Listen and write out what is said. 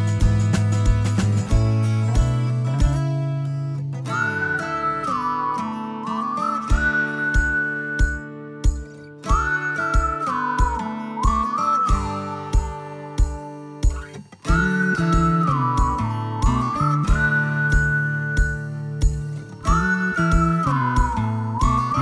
(no speech)